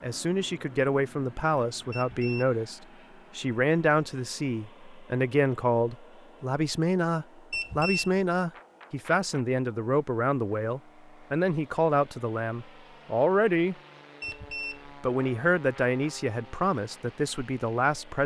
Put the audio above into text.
As soon as she could get away from the palace without being noticed, she ran down to the sea and again called, "Labismena! Labismena!" He fastened the end of the rope around the whale, and then he called out to the lamb, "All ready!" But when he heard that Dionysia had promised that this would be the last present